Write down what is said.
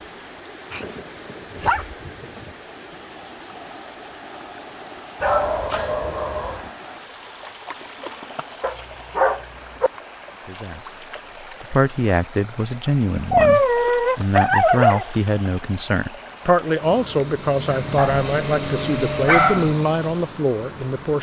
The part he acted was a genuine one, and that with Ralph he had no concern. Partly also because I thought I might like to see the play of the moonlight on the floor in the porcelain